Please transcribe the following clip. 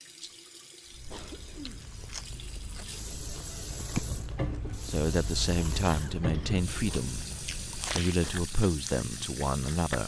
So that at the same time to maintain freedom, they will to oppose them to one another.